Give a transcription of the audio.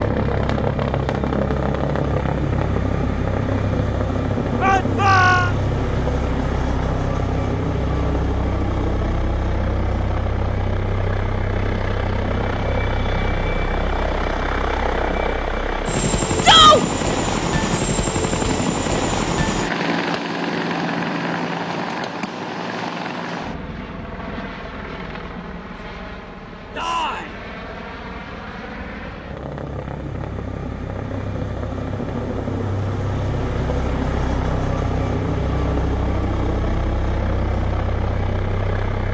(no speech)